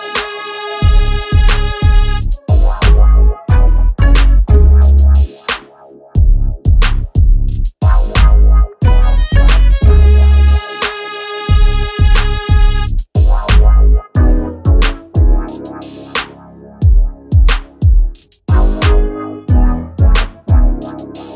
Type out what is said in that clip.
(no speech)